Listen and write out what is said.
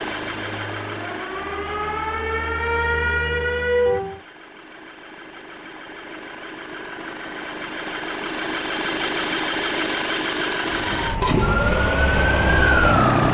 (no speech)